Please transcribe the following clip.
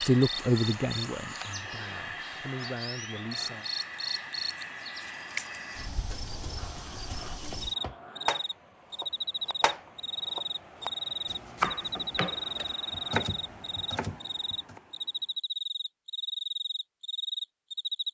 They looked over the gangway and down, coming round on the lee side.